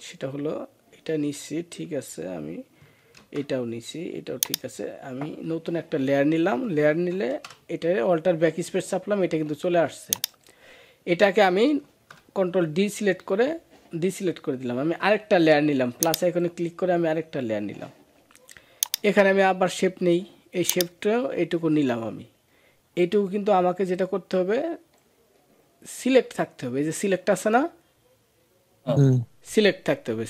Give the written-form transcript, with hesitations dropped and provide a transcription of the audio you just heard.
সেটা হলো এটা নিচ্ছি, ঠিক আছে, আমি এটাও নিচ্ছি, এটাও ঠিক আছে। আমি নতুন একটা লেয়ার নিলাম, লেয়ার নিলে এটা অল্টার ব্যাক স্পেস চাপলাম, এটা কিন্তু চলে আসছে। এটাকে আমি কন্ট্রোল ডি সিলেক্ট করে দিলাম। আমি আরেকটা লেয়ার নিলাম, প্লাস আইকনে ক্লিক করে আমি আরেকটা লেয়ার নিলাম। এখানে আমি আবার শেপ নেই, এই শেপটাও এইটুকু নিলাম আমি। এইটুকু কিন্তু আমাকে যেটা করতে হবে সিলেক্ট থাকতে হবে, এই যে সিলেক্ট আছে না, সিলেক্ট থাকতে হবে।